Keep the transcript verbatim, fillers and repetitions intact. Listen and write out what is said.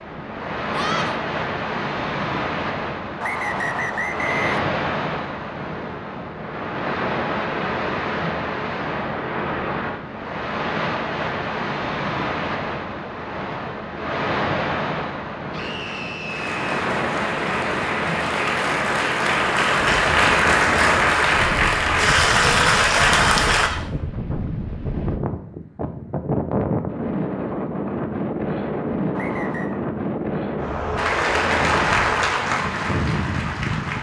(no speech)